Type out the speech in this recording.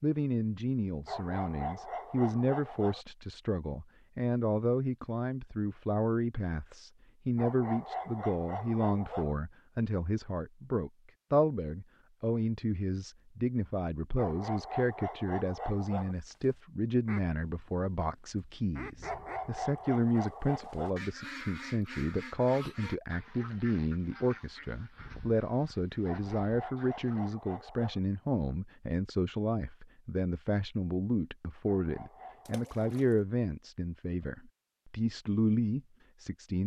Living in genial surroundings, he was never forced to struggle, and although he climbed through flowery paths, he never reached the goal he longed for until his heart broke. Thalberg, owing to his dignified repose, was caricatured as posing in a stiff, rigid manner before a box of keys. The secular music principle of the 16th century that called into active being the orchestra led also to a desire for richer musical expression in home and social life than the fashionable lute afforded, and the clavier advanced in favor. Tistes Lully,